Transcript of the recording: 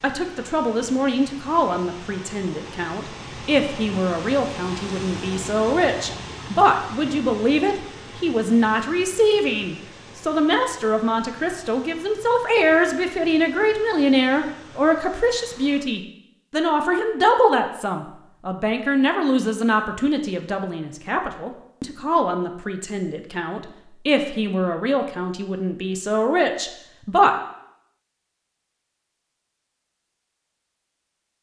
I took the trouble this morning to call on the pretended count. If he were a real count, he wouldn't be so rich. But, would you believe it? He was not receiving. So the master of Monte Cristo gives himself airs befitting a great millionaire or a capricious beauty. Then offer him double that sum. A banker never loses an opportunity of doubling his capital. To call on the pretended count. If he were a real count, he wouldn't be so rich. But